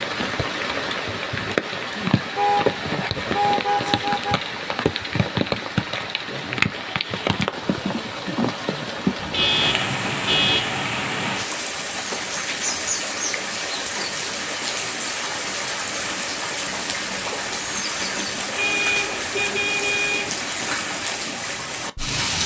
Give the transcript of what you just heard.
(no speech)